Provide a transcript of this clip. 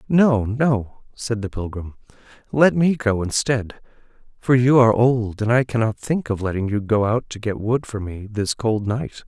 "No, no," said the pilgrim. "Let me go instead, for you are old, and I cannot think of letting you go out to get wood for me this cold night."